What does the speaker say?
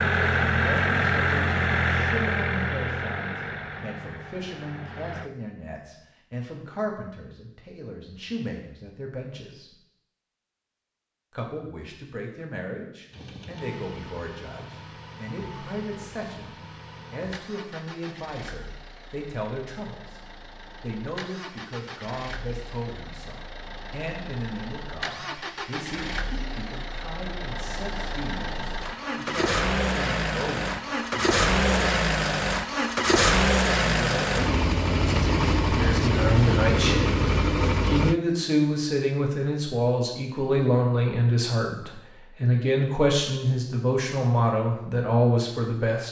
Sit along the hillsides, and from fishermen casting their nets, and from carpenters and tailors and shoemakers at their benches. Couple wish to break their marriage, and they go before a judge, and in private session, as to a friendly adviser, they tell their troubles. They know this because God has told them so, and in the name of God, they seek to keep people tied in such unions that any man knows There behind the night shade, he knew that Sue was sitting within its walls equally lonely and disheartened, and again questioning his devotional motto that all was for the best.